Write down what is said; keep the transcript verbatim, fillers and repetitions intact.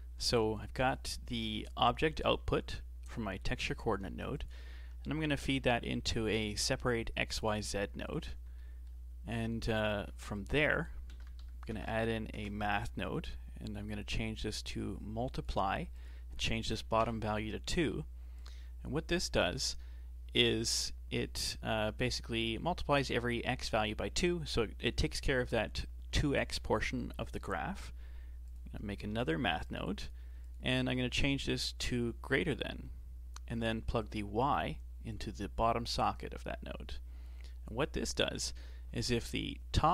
So I've got the object output from my texture coordinate node, and I'm going to feed that into a separate X Y Z node, and uh, from there I'm going to add in a math node, and I'm going to change this to multiply and change this bottom value to two. And what this does is it uh, basically multiplies every x value by two, so it, it takes care of that two x portion of the graph. I'm going to make another math node, and I'm going to change this to greater than, and then plug the y into the bottom socket of that node. And what this does is if the top